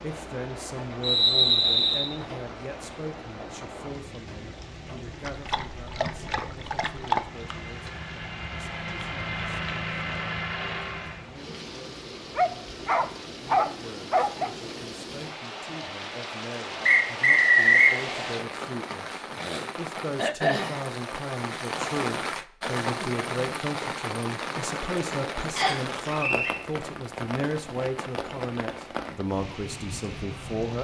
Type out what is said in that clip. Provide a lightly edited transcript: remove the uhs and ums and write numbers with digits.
If then some word warmer than any he had yet spoken should fall from him, he would gather from her answer if her feelings were towards him. If those £10,000 were true, they would be a great comfort to him. I suppose her pestilent father thought it was the nearest way to a coronet. The Marquis do something for her?